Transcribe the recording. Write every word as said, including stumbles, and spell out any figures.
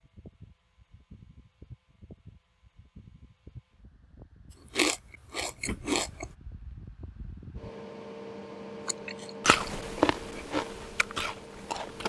(no speech)